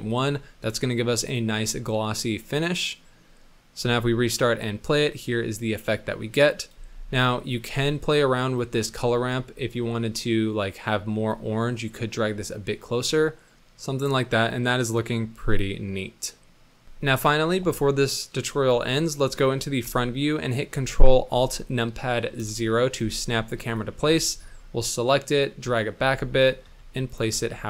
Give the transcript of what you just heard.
1. That's going to give us a nice glossy finish. So now if we restart and play it, here is the effect that we get. Now you can play around with this color ramp. If you wanted to like have more orange, you could drag this a bit closer, something like that, and that is looking pretty neat. Now finally, before this tutorial ends, let's go into the front view and hit Control-Alt Numpad 0 to snap the camera to place. We'll select it, drag it back a bit, and place it how